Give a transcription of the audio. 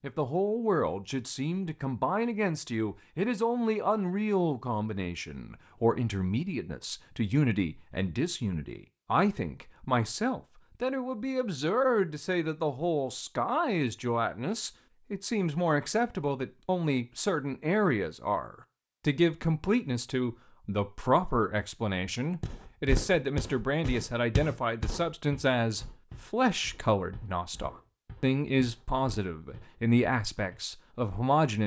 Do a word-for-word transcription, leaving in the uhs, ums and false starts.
If the whole world should seem to combine against you, it is only unreal combination, or intermediateness to unity and disunity. I think, myself, that it would be absurd to say that the whole sky is gelatinous. It seems more acceptable that only certain areas are. To give completeness to the proper explanation, it is said that Mister Brandeis had identified the substance as flesh-colored nostoc. Thing is positive in the aspects of homogeneity.